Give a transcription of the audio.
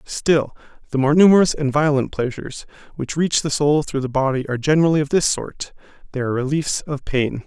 Still, the more numerous and violent pleasures, which reach the soul through the body, are generally of this sort. They are reliefs of pain.